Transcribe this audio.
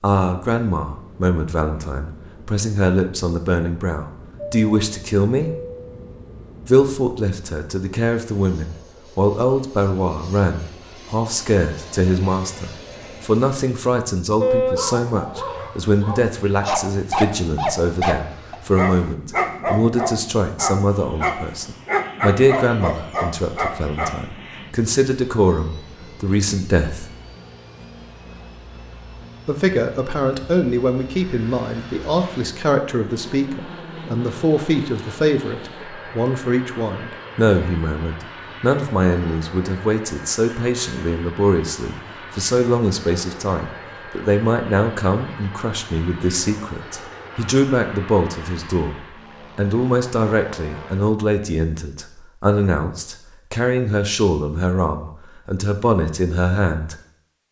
"Ah, Grandma," murmured Valentine, pressing her lips on the burning brow. "Do you wish to kill me?" Villefort left her to the care of the women, while old Barrois ran, half scared, to his master. For nothing frightens old people so much as when death relaxes its vigilance over them for a moment in order to strike some other old person. "My dear grandmother," interrupted Valentine, "consider decorum, the recent death." A vigour apparent only when we keep in mind the artless character of the speaker and the 4 feet of the favourite, one for each wine. "No," he murmured, "none of my enemies would have waited so patiently and laboriously for so long a space of time that they might now come and crush me with this secret." He drew back the bolt of his door, and almost directly an old lady entered, unannounced, carrying her shawl on her arm and her bonnet in her hand.